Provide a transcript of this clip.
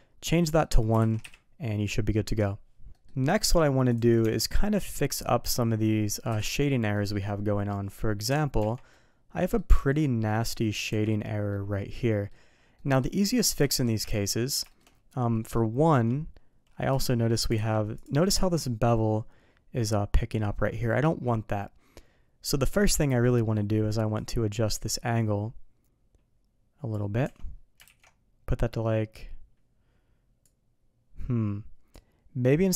Change that to 1 and you should be good to go. Next, what I want to do is kind of fix up some of these shading errors we have going on. For example, I have a pretty nasty shading error right here. Now the easiest fix in these cases, for one, I also notice notice how this bevel is picking up right here. I don't want that. So the first thing I really want to do is I want to adjust this angle a little bit. Put that to like, maybe